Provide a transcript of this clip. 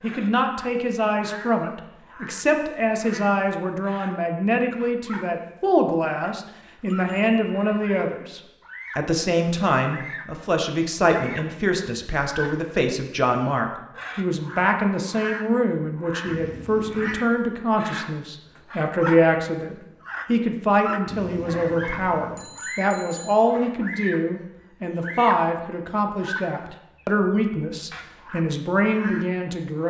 He could not take his eyes from it, except as his eyes were drawn magnetically to that full glass in the hand of one of the others. At the same time a flush of excitement and fierceness passed over the face of John Mark. He was back in the same room in which he had first returned to consciousness after the accident. He could fight until he was overpowered. That was all he could do, and the 5 could accomplish that. Utter weakness, and his brain began to grow